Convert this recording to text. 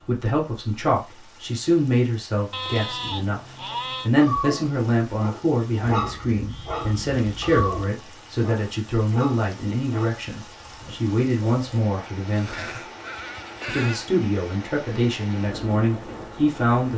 With the help of some chalk, she soon made herself ghastly enough, and then placing her lamp on the floor behind the screen, and setting a chair over it so that it should throw no light in any direction, she waited once more for the vampire. To his studio in trepidation the next morning, he found